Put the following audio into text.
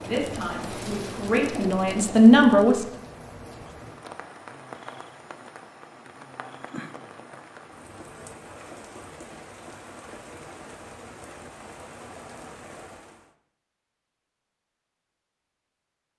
This time, with great annoyance, the number was...